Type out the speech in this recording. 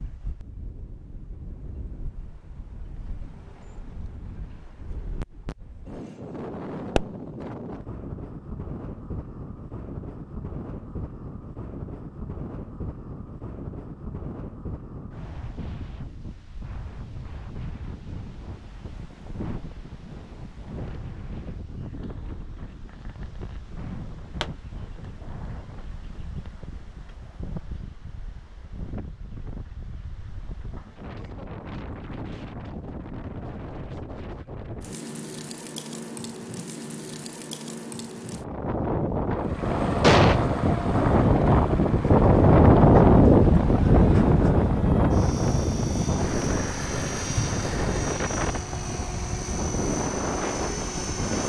(no speech)